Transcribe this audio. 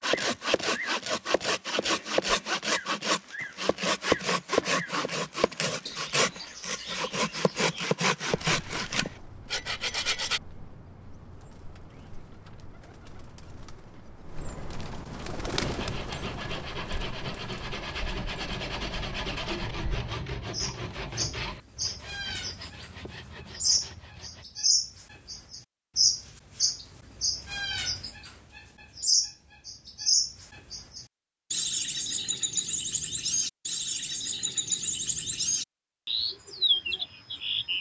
(no speech)